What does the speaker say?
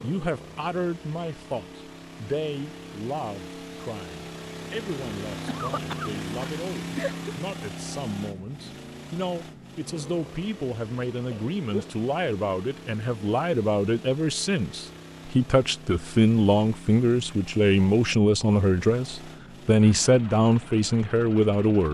You have uttered my thought. They love crime. Everyone loves crime. They love it all. Not at some moments. You know, it's as though people have made an agreement to lie about it and have lied about it ever since. He touched the thin, long fingers which lay motionless on her dress. Then he sat down facing her without a word.